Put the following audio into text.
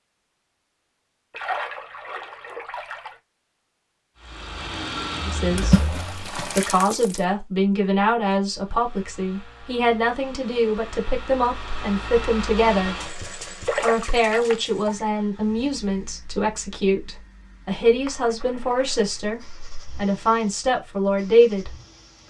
The cause of death being given out as apoplexy. He had nothing to do but to pick them up and fit them together, a repair which it was an amusement to execute. A hideous husband for her sister, and a fine step for Lord David.